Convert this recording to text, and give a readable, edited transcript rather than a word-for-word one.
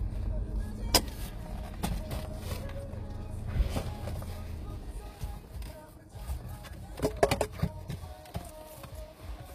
(no speech)